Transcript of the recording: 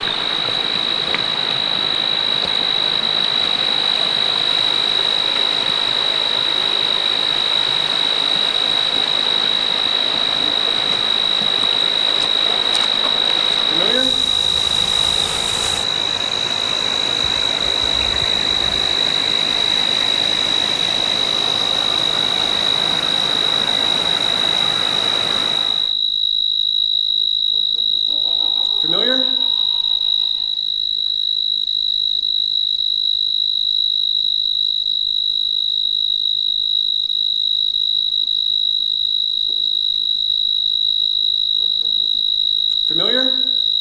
Familiar? Familiar?